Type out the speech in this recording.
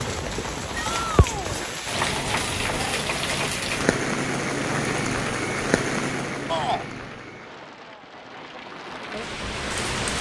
(no speech)